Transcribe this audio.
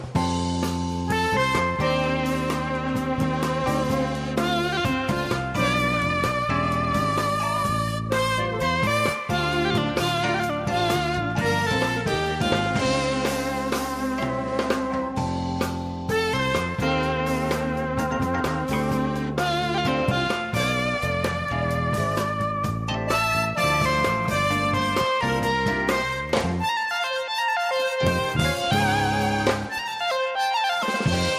(no speech)